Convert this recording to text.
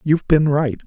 You've been right.